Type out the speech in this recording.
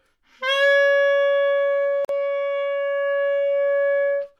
(no speech)